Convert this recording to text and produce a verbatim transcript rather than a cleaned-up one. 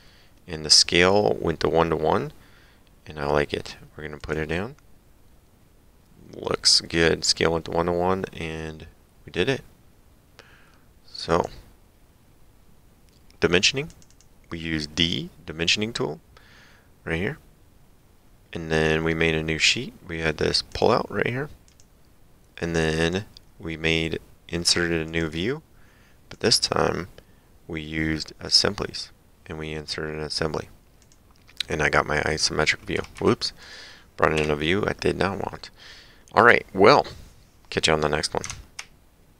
and the scale went to one to one, and I like it. We're going to put it down. Looks good. Scale went to one to one, and we did it. So, dimensioning, we use D, dimensioning tool, right here. And then we made a new sheet. We had this pull out right here. And then we made, inserted a new view. But this time, we used assemblies. And we inserted an assembly. And I got my isometric view. Whoops. Brought in a view I did not want. Alright, well, catch you on the next one.